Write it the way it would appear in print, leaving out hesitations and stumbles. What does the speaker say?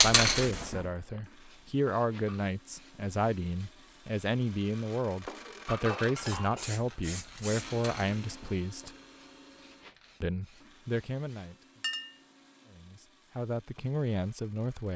"By my faith," said Arthur, "here are good knights, as I deem, as any be in the world, but their grace is not to help you, wherefore I am displeased." Then there came a knight how that the King Rience of North Wales